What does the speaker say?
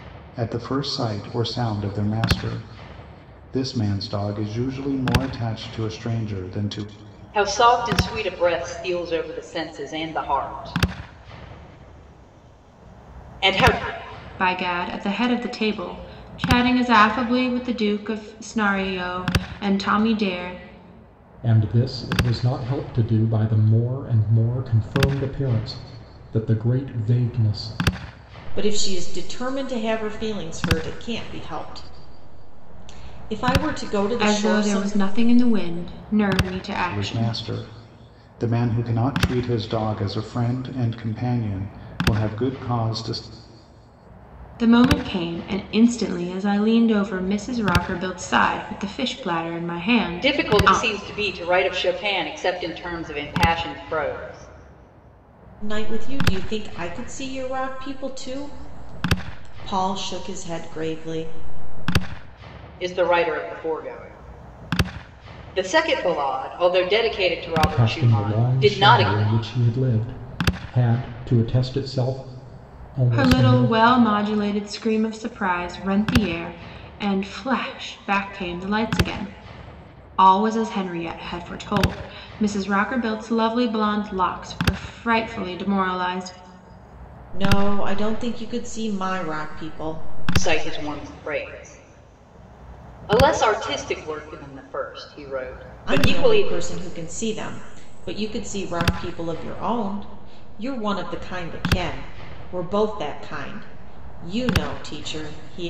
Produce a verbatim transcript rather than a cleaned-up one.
at the first sight or sound of their master. This man's dog is usually more attached to a stranger than to... How soft and sweet a breath steals over the senses and the heart. And how... By Gad, at the head of the table, chatting as affably with the Duke of Snario and Tommy Dare. And this it was not helped to do by the more and more confirmed appearance that the great vagueness. But if she is determined to have her feelings hurt, it can't be helped. If I were to go to the As shore... As though there was nothing in the wind, nerved me to action. His master, the man who cannot treat his dog as a friend and companion, will have good cause to... The moment came, and instantly as I leaned over Missus Rockerbilt's side with the fish platter in my hand... Difficult it seems to be to write of Chopin except in terms of impassioned prose. Night with you, do you think I could see your rock people too? Paul shook his head gravely. Is the writer of the foregoing. The second ballade, although dedicated to Robert Schumann, did not agree. In which he had lived, had, to attest itself, her little, well-modulated scream of surprise rent the air, and flash, back came the lights again. All was as Henriette had foretold. Missus Rockerbilt's lovely blonde locks were frightfully demoralized. No, I don't think you could see my rock people. Cite his warmest praise. A less artistic work than the first, he wrote. I'm the only person who can see them, but you could see rock people of your own. You're one of the kind that can. We're both that kind. You know, teacher, he